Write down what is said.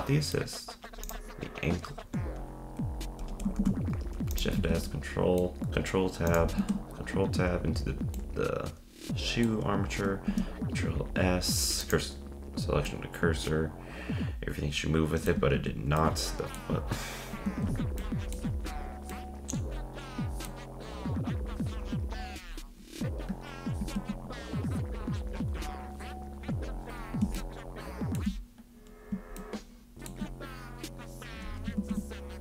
the assist, the ankle, Shift S, control tab into the shoe armature, Control S, selection of the cursor. Everything should move with it, but it did not.